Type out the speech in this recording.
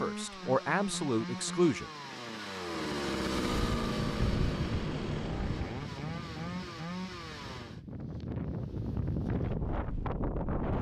first, or absolute exclusion.